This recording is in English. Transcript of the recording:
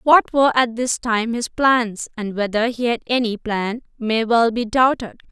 What were at this time his plans, and whether he had any plan may well be doubted.